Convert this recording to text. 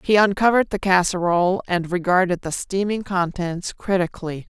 He uncovered the casserole and regarded the steaming contents critically.